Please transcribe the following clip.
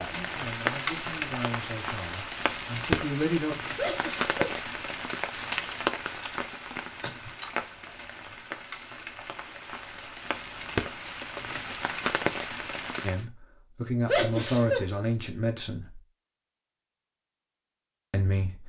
I'm ready to... Again, looking up from authorities on ancient medicine. And me,